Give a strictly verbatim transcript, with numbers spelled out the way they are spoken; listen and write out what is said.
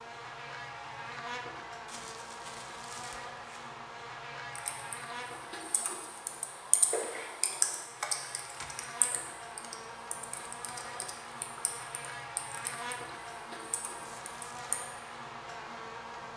(no speech)